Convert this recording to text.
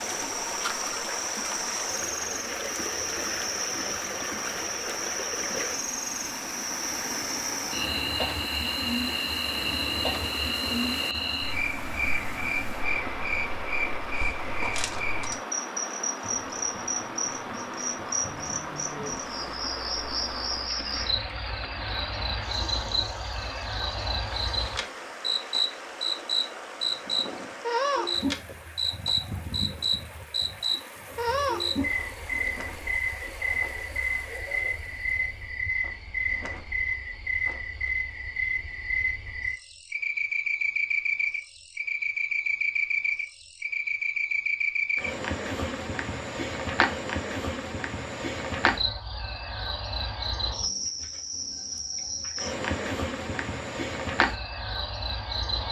(no speech)